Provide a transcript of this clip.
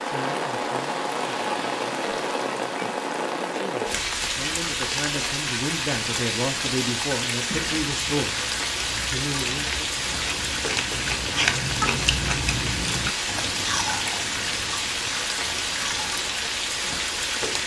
The time has come to win back what they had lost the day before and are quickly restored.